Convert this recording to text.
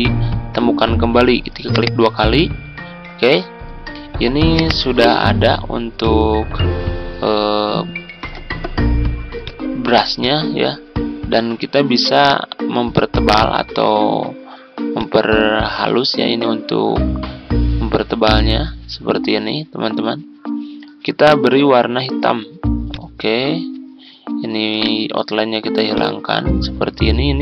ditemukan kembali ketika klik 2 kali. Oke, ini sudah ada untuk brushnya ya, dan kita bisa mempertebal atau memperhalus ya. Ini untuk mempertebalnya seperti ini teman-teman. Kita beri warna hitam. Oke, ini outline-nya kita hilangkan seperti ini.